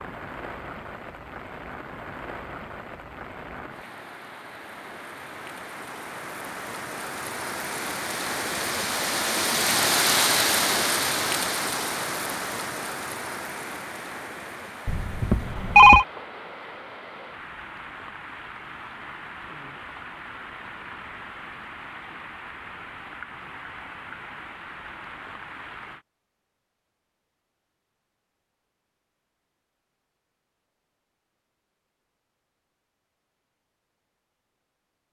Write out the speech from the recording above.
(no speech)